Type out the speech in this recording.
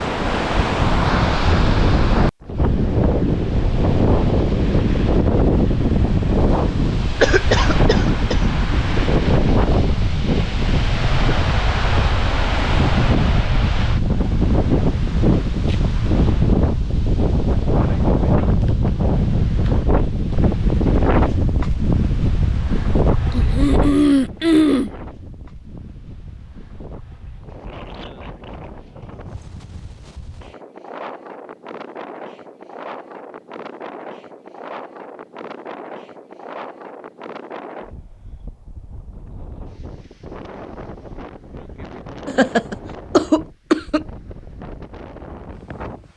(no speech)